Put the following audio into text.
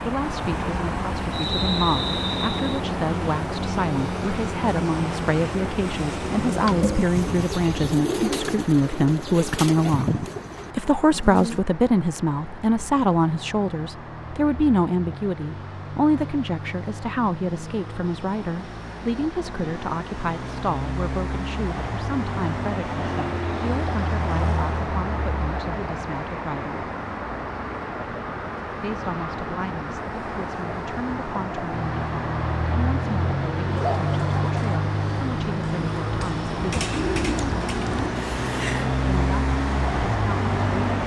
The last speech was an apostrophe to the mob, after which Thud waxed silent, with his head among the spray of the acacias, and his eyes peering through the branches in acute scrutiny of him who was coming along. If the horse browsed with a bit in his mouth and a saddle on his shoulders, there would be no ambiguity, only the conjecture as to how he had escaped from his rider, leaving his critter to occupy the stall where Broken Shoe had for some time fretted himself. The old hunter glided off upon the footbench of the dismounted rider. Faced almost to blindness, the backwoodsman determined upon turning and following, and once more devoting his attention to the trail from which he had been 4 times previously. In the last his countenance waited